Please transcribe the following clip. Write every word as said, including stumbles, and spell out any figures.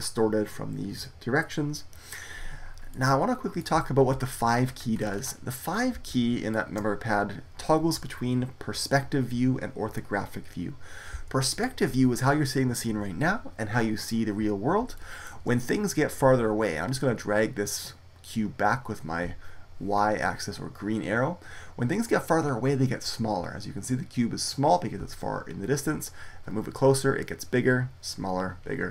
distorted from these directions. Now I want to quickly talk about what the five key does. The five key in that number pad toggles between perspective view and orthographic view. Perspective view is how you're seeing the scene right now and how you see the real world. When things get farther away, I'm just going to drag this cube back with my y-axis or green arrow. When things get farther away, they get smaller. As you can see, the cube is small because it's far in the distance. If I move it closer, it gets bigger, smaller, bigger,